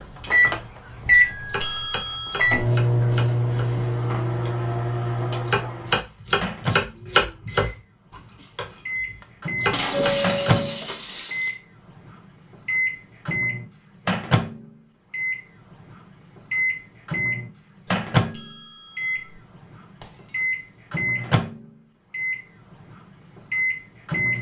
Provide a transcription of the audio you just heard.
(no speech)